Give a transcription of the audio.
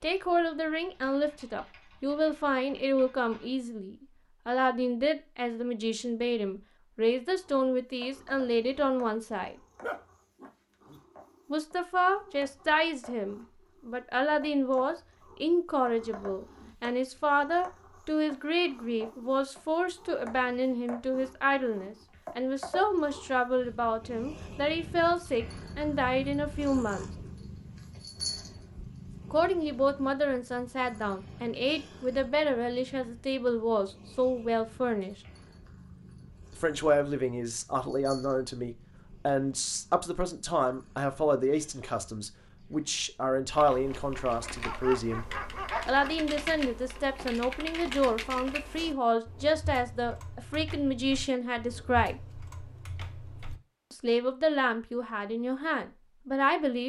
Take hold of the ring and lift it up. You will find it will come easily. Aladdin did as the magician bade him, raised the stone with ease and laid it on one side. Mustafa chastised him, but Aladdin was incorrigible, and his father, to his great grief, was forced to abandon him to his idleness, and was so much troubled about him that he fell sick and died in a few months. Accordingly, both mother and son sat down and ate with a better relish as the table was so well furnished. The French way of living is utterly unknown to me, and up to the present time I have followed the Eastern customs, which are entirely in contrast to the Parisian. Aladdin descended the steps and opening the door found the 3 halls just as the African magician had described. Slave of the lamp you had in your hand. But I believe